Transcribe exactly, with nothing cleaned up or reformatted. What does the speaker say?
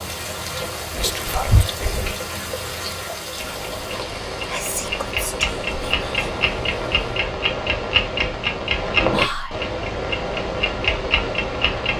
(no speech)